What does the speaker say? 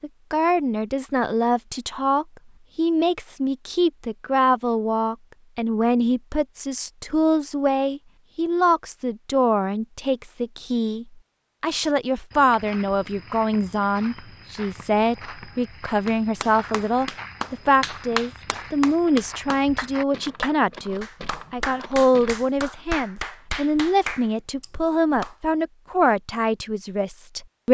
The gardener does not love to talk, He makes me keep the gravel walk; And when he puts his tools away, He locks the door and takes the key. "I shall let your father know of your goings on," she said, recovering herself a little. "The fact is, the moon is trying to do what she cannot do. I got hold of one of his hands, and in lifting it to pull him up found a cord tied to his wrist."